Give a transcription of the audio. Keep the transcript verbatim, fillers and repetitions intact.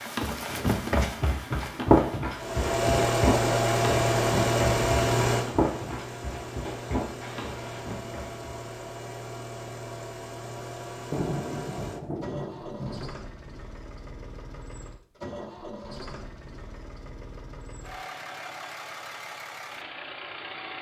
(no speech)